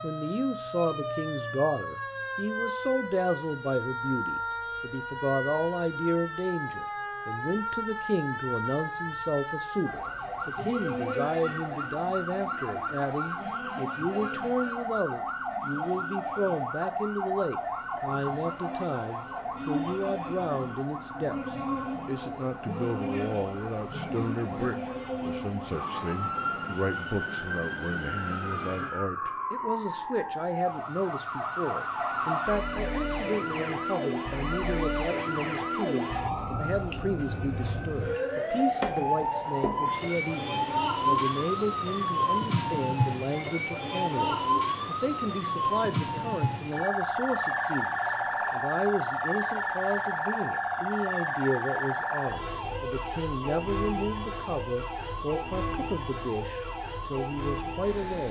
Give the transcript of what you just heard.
When the youth saw the king's daughter, he was so dazzled by her beauty that he forgot all idea of danger, and went to the king to announce himself a suitor. The king desired him to dive after her, adding, "If you return without it, you will be thrown back into the lake, time after time, till you are drowned in its depths." "Is it not to build a wall without stone or brick, or some such thing? To write books without learning, and without art?" "It was a switch I hadn't noticed before. In fact, I accidentally uncovered it by moving a collection of his tools I hadn't previously disturbed. A piece of the white snake which he had eaten had enabled him to understand the language of animals. But they can be supplied with current from another source, it seems, and I was the innocent cause of doing it." Any idea what was odd, for the king never removed the cover or partook of the dish till he was quite alone.